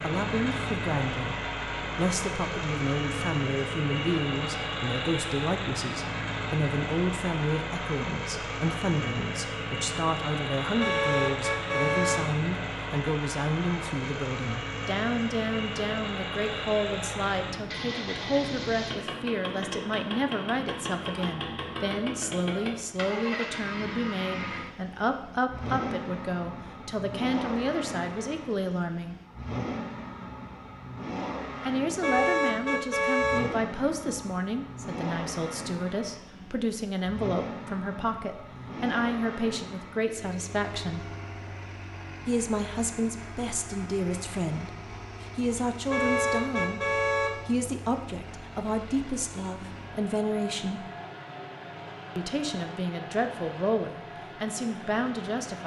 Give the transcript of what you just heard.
are now being for granted, less the property of an old family of human beings and their ghostly likenesses, than of an old family of echoings and thunderings which start out of their 100 graves at every sound and go resounding through the building. Down, down, down the great hall would slide till Katy would hold her breath with fear lest it might never right itself again. Then, slowly, slowly the turn would be made, and up, up, up it would go, till the cant on the other side was equally alarming. "And here's a letter, ma'am, which has come for you by post this morning," said the nice old stewardess, producing an envelope from her pocket and eyeing her patient with great satisfaction. "He is my husband's best and dearest friend. He is our children's darling. He is the object of our deepest love and veneration." Reputation of being a dreadful roller, and seemed bound to justify